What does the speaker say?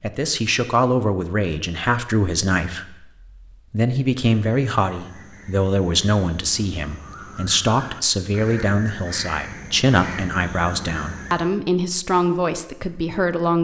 At this he shook all over with rage and half drew his knife. Then he became very haughty, though there was no one to see him, and stalked severely down the hillside, chin up and eyebrows down. Adam, in his strong voice that could be heard along